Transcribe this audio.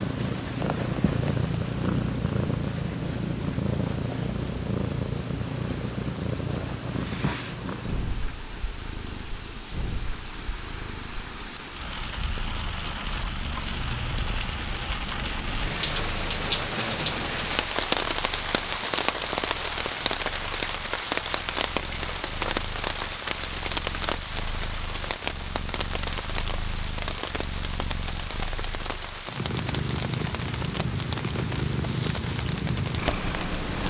(no speech)